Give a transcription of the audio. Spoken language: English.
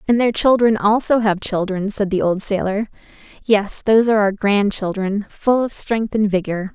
"And their children also have children," said the old sailor. "Yes, those are our grandchildren, full of strength and vigor."